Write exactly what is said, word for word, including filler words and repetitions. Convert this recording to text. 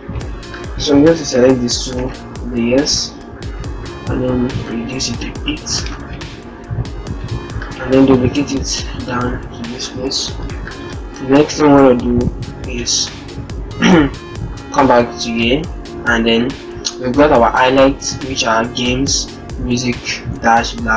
So I'm going to select these two layers and then reduce it a bit, and then duplicate it down to this place. The next thing I want to do is come back to here, and then we've got our highlights, which are games, music, dash, blah.